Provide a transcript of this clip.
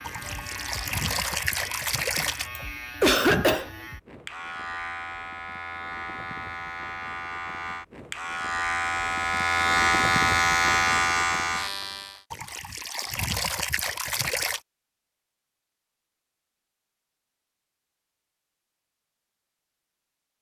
(no speech)